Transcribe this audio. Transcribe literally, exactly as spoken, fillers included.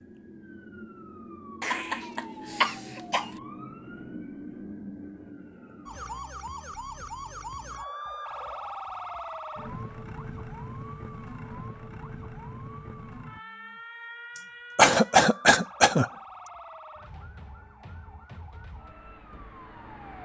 (no speech)